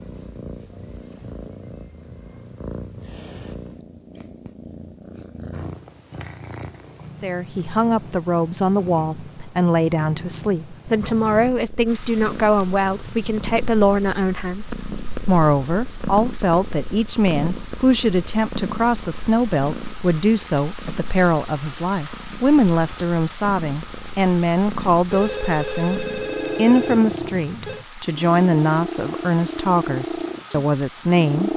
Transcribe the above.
There he hung up the robes on the wall and lay down to sleep. Then tomorrow, if things do not go on well, we can take the law in our own hands. Moreover, all felt that each man who should attempt to cross the snow belt would do so at the peril of his life. Women left the room sobbing, and men called those passing in from the street to join the knots of earnest talkers, so was its name,